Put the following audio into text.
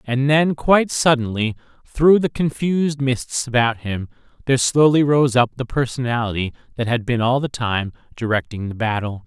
And then, quite suddenly, through the confused mists about him, there slowly rose up the personality that had been all the time directing the battle.